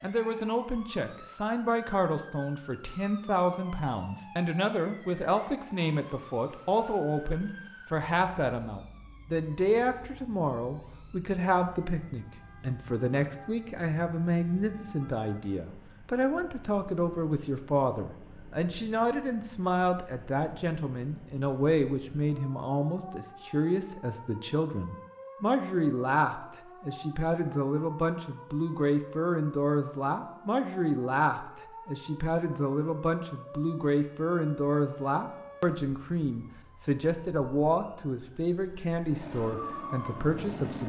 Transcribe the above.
and there was an open cheque signed by Cardlestone for £10,000, and another, with Elphick's name at the foot, also open, for half that amount. Then day after tomorrow we could have the picnic, and for the next week I have a magnificent idea, but I want to talk it over with your father." And she nodded and smiled at that gentleman in a way which made him almost as curious as the children. Marjorie laughed as she patted the little bunch of blue-gray fur in Dora's lap. George and Cream suggested a walk to his favorite candy store and the purchase of some